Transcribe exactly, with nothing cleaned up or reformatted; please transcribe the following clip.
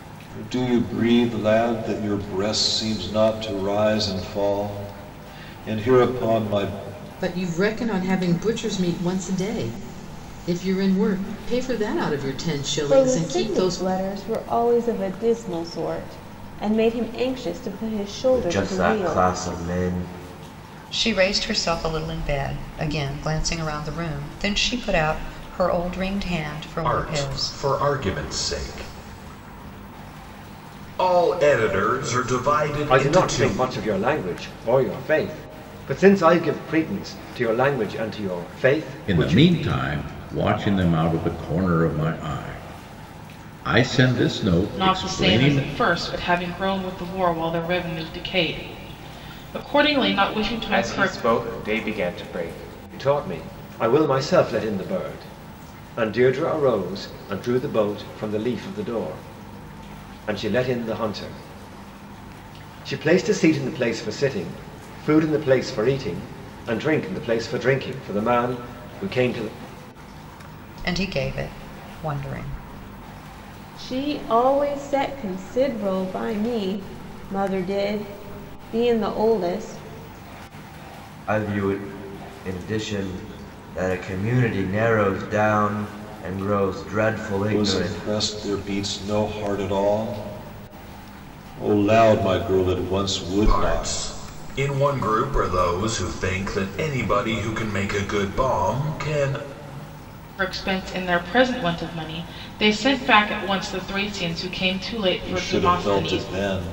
Do you breathe, lad, that your breast seems not to rise and fall? And hereupon my... But you've reckoned on having butcher's meat once a day. If you're in work, pay for that out of your ten shillings and keep those... letters were always of a dismal sort, and made him anxious to put his shoulder to the wheel. Just that class of men. She raised herself a little in bed, again glancing around the room. Then she put out her old ringed hand for one of his. For argument's sake. All editors are divided into two. I do not think much of your language or your faith, but since I give credence to your language and to your faith... In the meantime, watching them out of the corner of my eye, I send this note not the same as at first, but having grown with the war while their revenues decayed. Accordingly, not wishing to As he spoke, day began to break. You taught me. I will myself let in the bird. And Deirdre arose and drew the bolt from the leaf of the door. And she let in the hunter. She placed a seat in the place for sitting, food in the place for eating, and drink in the place for drinking, for the man who came to the... And he gave it, wondering. She always set considerable by me, mother did, being the oldest. I view it, in addition, that a community narrows down and grows dreadful ignorant. Was impressed there beats no heart at all? Oh, loud, my girl, that once would not. In one group are those who think that anybody who can make a good bomb can... For expense in their present want of money, they sent back at once the Thracians who came too late for Demosthenes.